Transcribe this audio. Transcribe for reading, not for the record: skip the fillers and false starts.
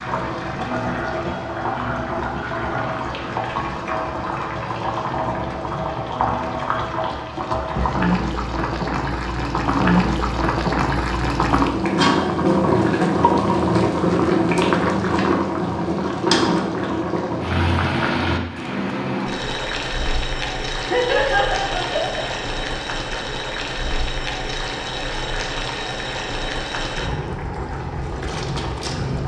(no speech)